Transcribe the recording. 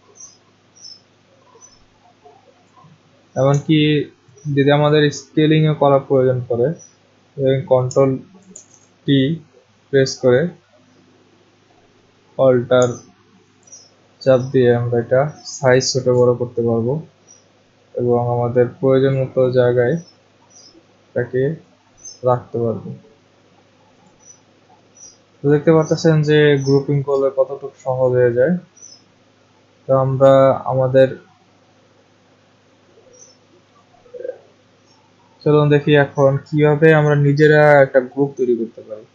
এমনকি যদি আমাদের স্কেলিং এ করার প্রয়োজন পড়ে কন্ট্রোল টি প্রেস করে অল্টার চাপ দিয়ে আমরা এটা সাইজ ছোট বড় করতে পারবো এবং আমাদের প্রয়োজন মতো জায়গায় এটাকে রাখতে পারবো। তো দেখতে পাচ্ছেন যে গ্রুপিং করলে কতটুকু সহজ হয়ে যায়। তো আমরা আমাদের চলুন দেখি এখন কিভাবে আমরা নিজেরা একটা গ্রুপ তৈরি করতে পারি।